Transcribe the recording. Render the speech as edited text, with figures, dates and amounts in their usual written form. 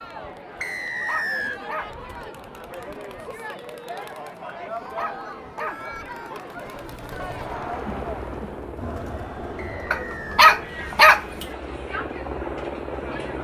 (no speech)